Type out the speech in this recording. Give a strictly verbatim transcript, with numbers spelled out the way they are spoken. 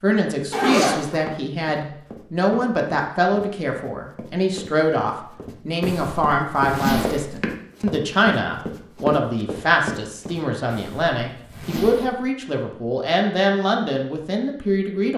Vernon's excuse was that he had no one but that fellow to care for, and he strode off, naming a farm five miles distant. The China, one of the fastest steamers on the Atlantic, he would have reached Liverpool and then London within the period agreed